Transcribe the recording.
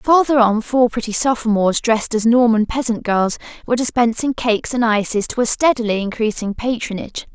Farther on, 4 pretty sophomores dressed as Norman peasant girls were dispensing cakes and ices to a steadily increasing patronage.